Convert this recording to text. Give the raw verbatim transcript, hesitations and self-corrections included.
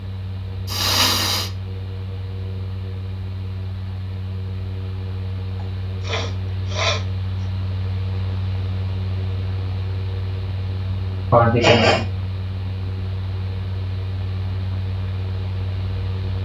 For the